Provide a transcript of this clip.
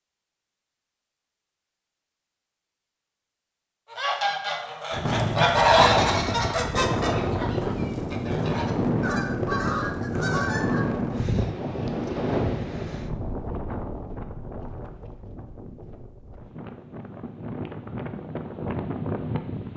(no speech)